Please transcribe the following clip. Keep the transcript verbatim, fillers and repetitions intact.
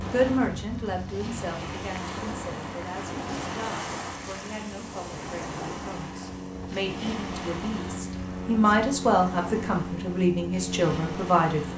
The good merchant, left to himself, began to consider that as he was dumb, for he had no public friend in the house, made even to a beast, he might as well have the comfort of leaving his children provided for.